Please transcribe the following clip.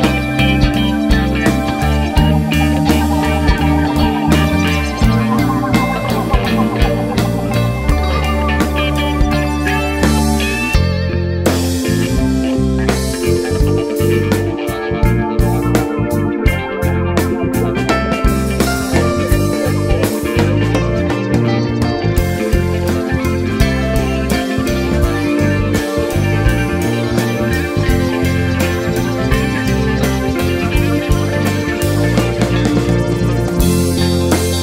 (no speech)